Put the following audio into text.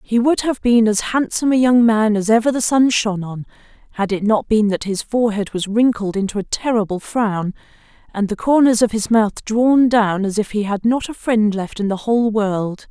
He would have been as handsome a young man as ever the sun shone on, had it not been that his forehead was wrinkled into a terrible frown, and the corners of his mouth drawn down as if he had not a friend left in the whole world.